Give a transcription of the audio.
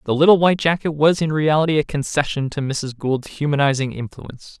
The little white jacket was in reality a concession to Mrs. Gould's humanizing influence.